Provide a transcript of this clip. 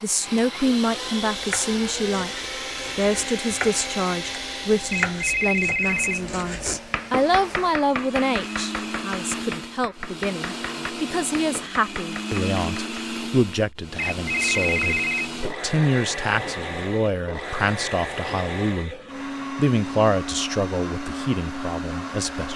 The Snow Queen might come back as soon as she liked. There stood his discharge, written in the splendid masses of ice. I love my love with an H, Alice couldn't help beginning, because he is happy. Leant, who objected to having it sold, had 10 years' taxes with a lawyer and pranced off to Honolulu, leaving Clara to struggle with the heating problem as best